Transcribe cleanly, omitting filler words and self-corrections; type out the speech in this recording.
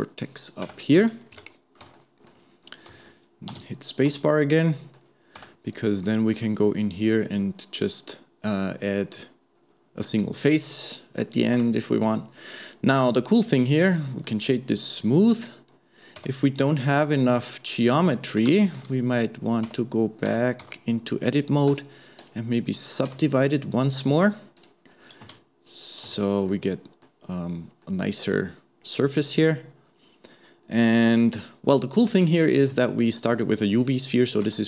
vertex up here. Hit spacebar again, because then we can go in here and just add a single face at the end if we want. Now the cool thing here, we can shade this smooth. If we don't have enough geometry, we might want to go back into edit mode and maybe subdivide it once more, so we get a nicer surface here. And well, the cool thing here is that we started with a UV sphere, so this is